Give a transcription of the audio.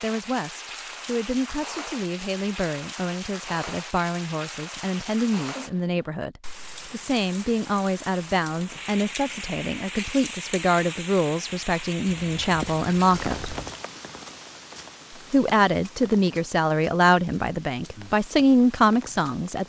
There was West, who had been requested to leave Haley Bury owing to his habit of borrowing horses and attending meets in the neighborhood, the same being always out of bounds and necessitating a complete disregard of the rules respecting evening chapel and lockup, who added to the meager salary allowed him by the bank by singing comic songs at